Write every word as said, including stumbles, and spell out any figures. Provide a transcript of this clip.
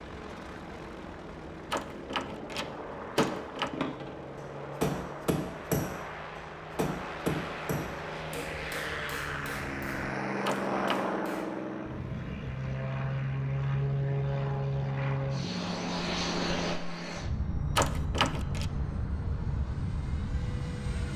(no speech)